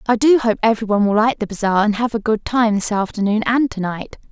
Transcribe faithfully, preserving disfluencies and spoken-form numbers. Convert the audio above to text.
I do hope everyone will like the bazaar and have a good time this afternoon and tonight.